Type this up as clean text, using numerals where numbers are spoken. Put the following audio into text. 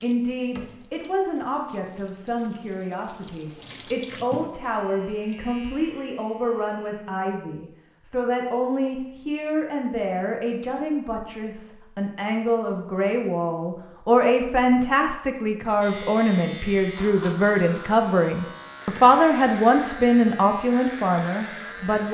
Indeed, it was an object of some curiosity, its old tower being completely overrun with ivy, so that only here and there a jutting buttress, an angle of grey wall, or a fantastically carved ornament peered through the verdant covering. Her father had once been an opulent farmer, but